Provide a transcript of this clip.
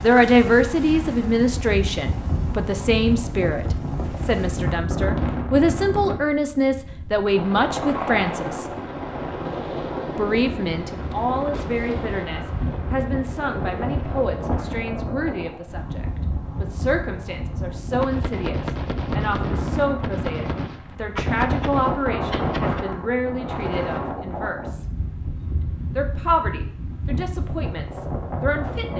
"There are diversities of administration, but the same spirit," said Mr. Dempster, with a simple earnestness that weighed much with Francis. Bereavement, in all its varied bitterness, has been sung by many poets in strains worthy of the subject, but circumstances are so insidious, and often so prosaic, that their tragical operation has been rarely treated of in verse. Their poverty, their disappointments, their unfitness